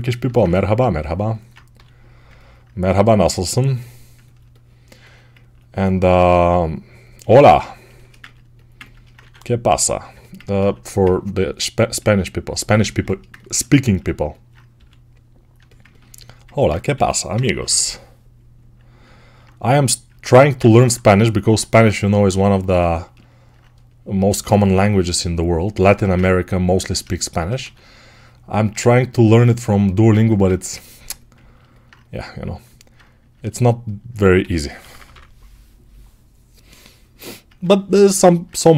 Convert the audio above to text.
Turkish people, merhaba. Merhaba, nasılsın? And hola. ¿Qué pasa? For the Spanish people, speaking people. Hola, ¿qué pasa, amigos? I am trying to learn Spanish because Spanish, you know, is one of the most common languages in the world. Latin America mostly speaks Spanish. I'm trying to learn it from Duolingo, but it's, yeah, you know, it's not very easy. But there's some